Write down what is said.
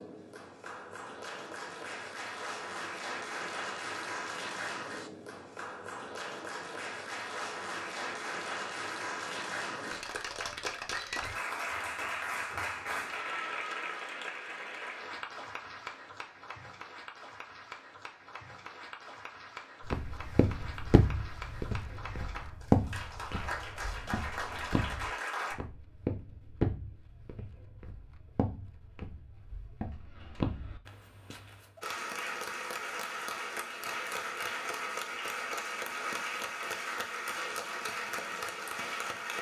(no speech)